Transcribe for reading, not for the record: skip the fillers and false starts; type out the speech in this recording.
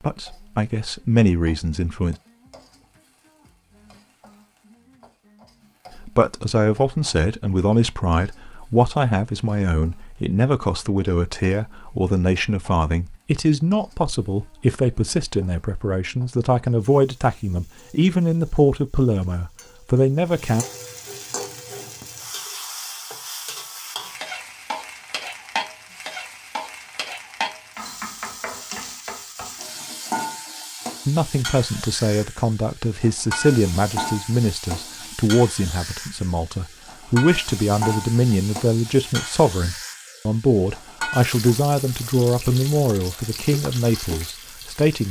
But I guess many reasons influence. But as I have often said, and with honest pride, what I have is my own. It never cost the widow a tear, or the nation a farthing. It is not possible, if they persist in their preparations, that I can avoid attacking them, even in the port of Palermo, for they never can. Nothing pleasant to say of the conduct of His Sicilian Majesty's ministers towards the inhabitants of Malta, who wish to be under the dominion of their legitimate sovereign. On board, I shall desire them to draw up a memorial for the King of Naples, stating